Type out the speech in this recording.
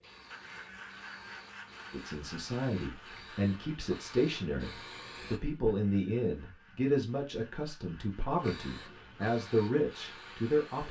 It's in society, and keeps it stationary. The people in the inn get as much accustomed to poverty as the rich to their opulence.